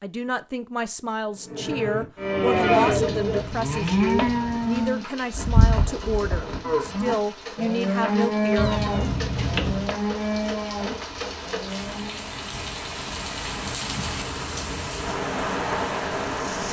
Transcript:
I do not think my smiles cheer, or the loss of them depresses you, neither can I smile to order. Still, you need have no fear.